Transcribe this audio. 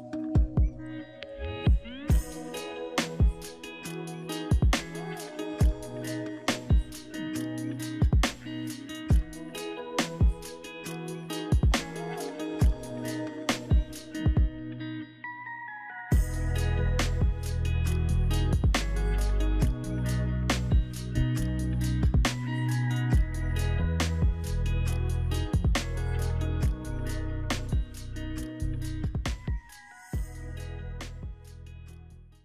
(no speech)